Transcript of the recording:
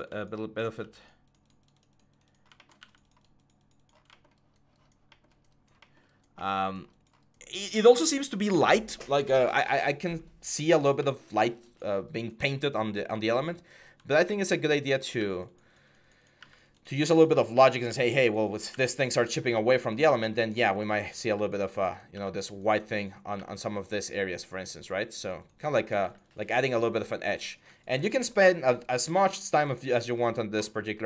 Battlefield. It also seems to be light. Like I can see a little bit of light being painted on the element, but I think it's a good idea to use a little bit of logic and say, hey, well, if this thing starts chipping away from the element, then yeah, we might see a little bit of you know, this white thing on some of these areas, for instance, right? So kind of like adding a little bit of an edge. And you can spend as much time as you want on this particular